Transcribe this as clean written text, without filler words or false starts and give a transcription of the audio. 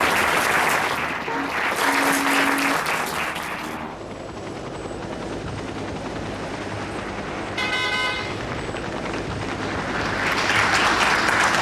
(no speech)